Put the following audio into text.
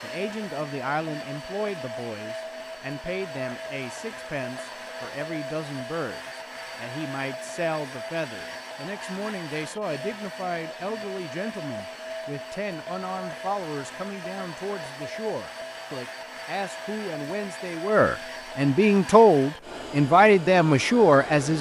The agent of the island employed the boys and paid them a 6pence for every dozen birds, that he might sell the feathers. The next morning they saw a dignified elderly gentleman with 10 unarmed followers coming down towards the shore. Asked who and whence they were, and being told, invited them ashore as his